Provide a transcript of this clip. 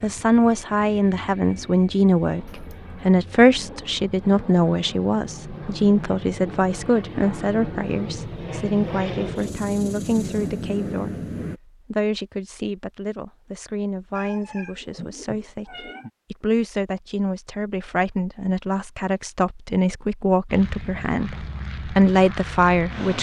The sun was high in the heavens when Jean awoke, and at first she did not know where she was. Jean thought his advice good and said her prayers, sitting quietly for a time looking through the cave door. Though she could see but little, the screen of vines and bushes was so thick. It blew so that Jean was terribly frightened, and at last Cadoc stopped in his quick walk and took her hand, and laid the fire, which